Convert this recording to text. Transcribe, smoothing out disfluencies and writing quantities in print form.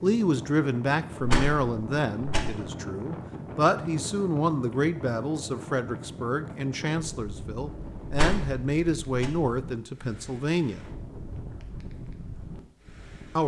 Lee was driven back from Maryland then, it is true, but he soon won the great battles of Fredericksburg and Chancellorsville and had made his way north into Pennsylvania.